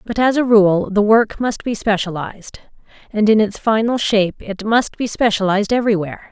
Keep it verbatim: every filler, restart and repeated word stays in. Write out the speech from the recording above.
But as a rule, the work must be specialized, and in its final shape it must be specialized everywhere.